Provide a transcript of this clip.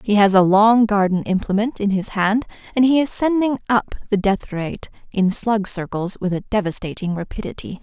He has a long garden implement in his hand, and he is sending up the death rate in slug circles with a devastating rapidity.